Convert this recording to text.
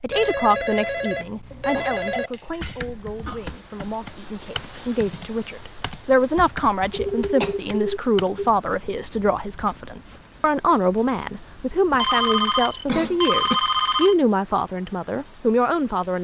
At 8 o'clock the next evening, Aunt Ellen took a quaint old gold ring from a moth-eaten case and gave it to Richard. There was enough comradeship and sympathy in this crude old father of his to draw his confidence. You are an honorable man, with whom my family has dealt for 30 years. You knew my father and mother, whom your own father and